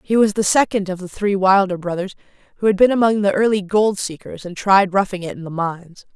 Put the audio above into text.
He was the second of the 3 Wilder brothers, who had been among the early gold seekers and tried roughing it in the mines.